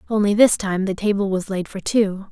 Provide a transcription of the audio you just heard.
only this time the table was laid for two.